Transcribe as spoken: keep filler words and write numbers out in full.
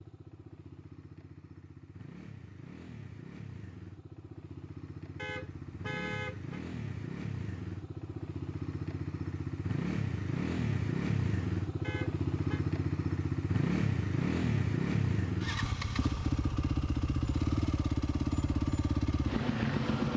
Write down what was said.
(no speech)